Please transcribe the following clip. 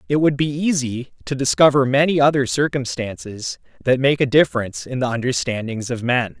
It would be easy to discover many other circumstances that make a difference in the understandings of men.